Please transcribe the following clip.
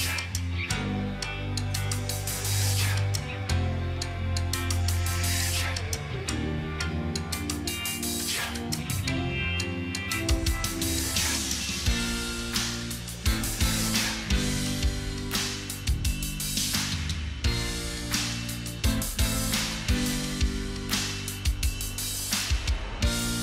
(no speech)